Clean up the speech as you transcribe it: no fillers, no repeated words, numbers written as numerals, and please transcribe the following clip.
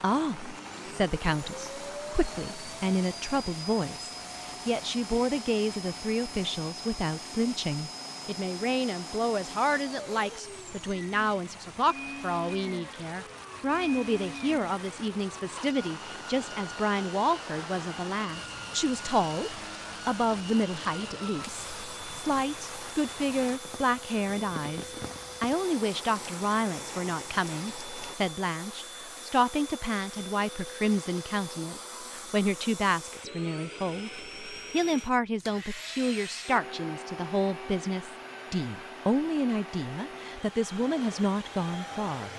"Ah," said the Countess, quickly and in a troubled voice, yet she bore the gaze of the three officials without flinching. "It may rain and blow as hard as it likes between now and 6 o'clock, for all we need care. Brian will be the hero of this evening's festivity, just as Brian Walford was of the last." She was tall, above the middle height at least, slight, good figure, black hair and eyes. "I only wish Dr. Rylance were not coming," said Blanche, stopping to pant and wipe her crimson countenance when her 2 baskets were nearly full. "He'll impart his own peculiar starchiness to the whole business." "Dear, only an idea that this woman has not gone far,"